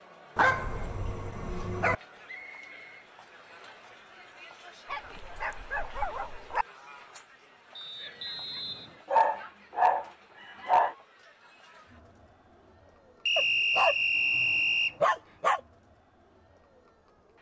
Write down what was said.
(no speech)